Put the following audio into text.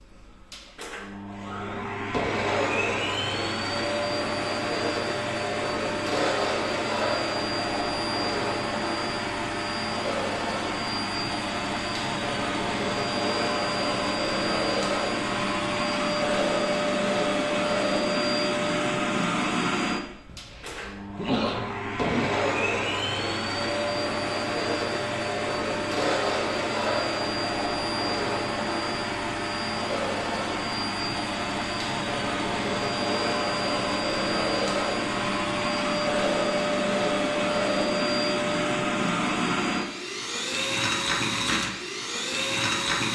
(no speech)